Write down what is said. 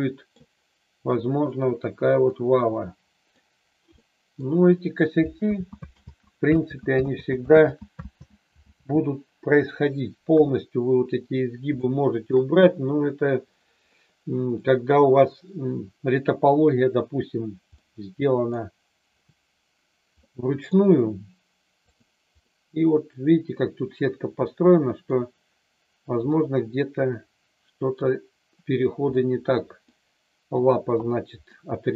возможно вот такая вот вава. Но эти косяки, в принципе, они всегда будут происходить. Полностью вы вот эти изгибы можете убрать, но это когда у вас ретопология, допустим, сделана вручную. И вот видите, как тут сетка построена, что возможно где-то что-то переходы не так. Лапа, значит, от